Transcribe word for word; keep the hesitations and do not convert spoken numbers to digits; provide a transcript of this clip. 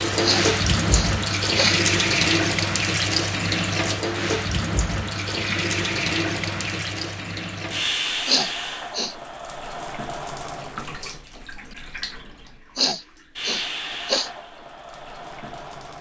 (no speech)